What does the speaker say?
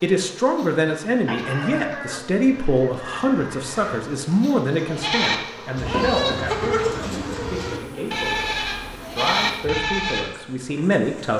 It is stronger than its enemy, and yet the steady pull of hundreds of suckers is more than it can stand, and the shell at first. Dry, thirsty fillets, we see many tough